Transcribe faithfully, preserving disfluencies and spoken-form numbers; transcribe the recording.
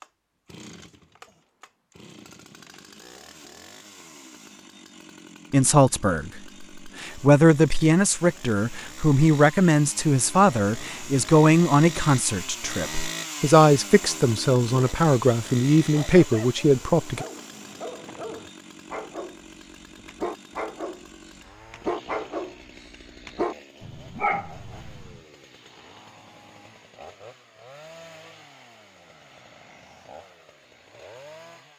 in Salzburg. Whether the pianist Richter, whom he recommends to his father, is going on a concert trip. His eyes fixed themselves on a paragraph in the evening paper which he had propped against.